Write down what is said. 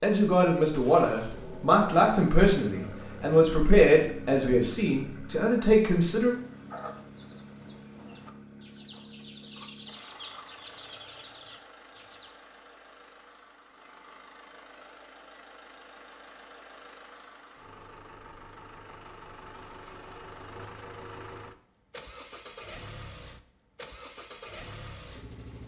As regarded Mr. Waller, Mike liked him personally, and was prepared, as we have seen, to undertake considerable.